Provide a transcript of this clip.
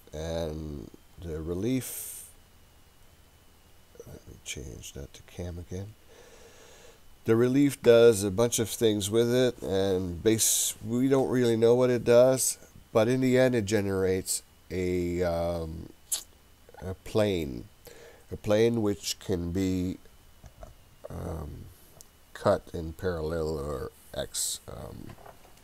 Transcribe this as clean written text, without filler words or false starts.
And the relief, let me change that to cam again. The relief does a bunch of things with it, and we don't really know what it does, but in the end it generates a plane which can be cut in parallel or X